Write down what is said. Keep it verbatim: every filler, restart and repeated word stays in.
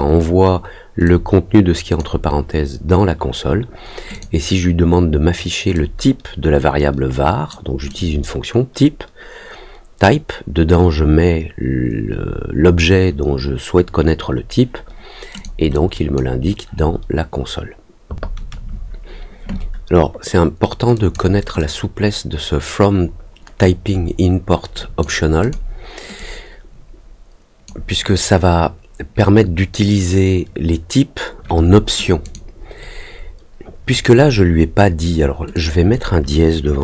On voit le contenu de ce qui est entre parenthèses dans la console. Et si je lui demande de m'afficher le type de la variable var, donc j'utilise une fonction type, type, dedans je mets l'objet dont je souhaite connaître le type, et donc il me l'indique dans la console. Alors c'est important de connaître la souplesse de ce from typing import optional, puisque ça va permettre d'utiliser les types en option. Puisque là je lui ai pas dit, alors je vais mettre un dièse devant